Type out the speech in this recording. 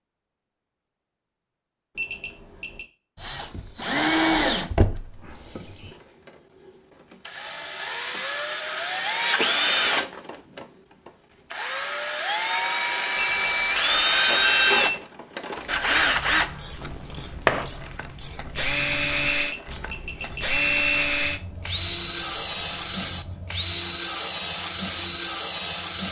(no speech)